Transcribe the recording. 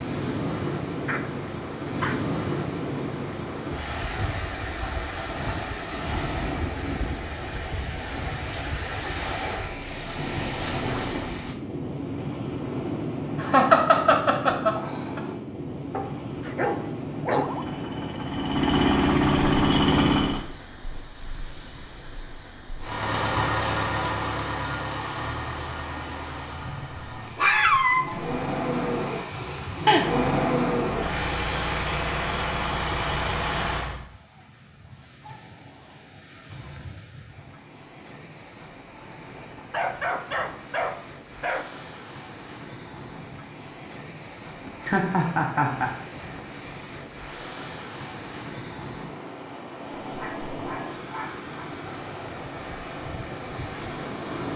(no speech)